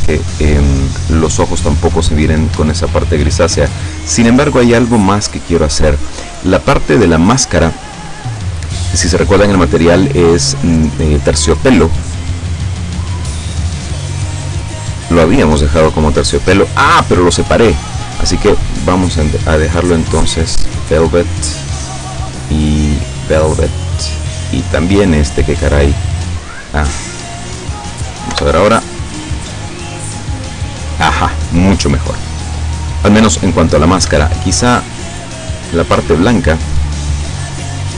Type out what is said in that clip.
los ojos tampoco se vienen con esa parte grisácea. Sin embargo, hay algo más que quiero hacer. La parte de la máscara, si se recuerdan, el material es terciopelo. Lo habíamos dejado como terciopelo. Ah, pero lo separé. Así que vamos a dejarlo entonces velvet y velvet. Y también que caray. Vamos a ver ahora. Ajá, mucho mejor. Al menos en cuanto a la máscara. Quizá la parte blanca